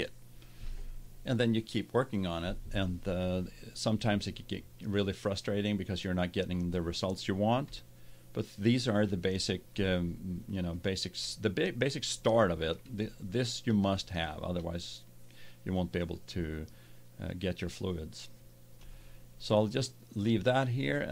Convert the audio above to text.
it. And then you keep working on it, and sometimes it can get really frustrating because you're not getting the results you want. But these are the basic, basics, the basic start of it. This you must have, otherwise you won't be able to get your fluids. So I'll just leave that here.